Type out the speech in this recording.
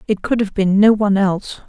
It could have been no one else.